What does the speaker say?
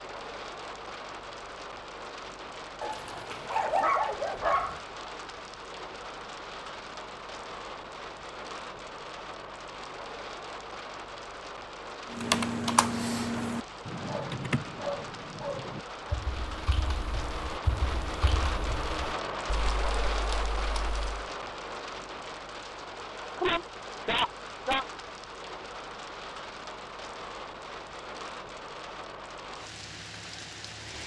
(no speech)